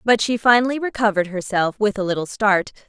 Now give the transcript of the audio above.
But she finally recovered herself with a little start,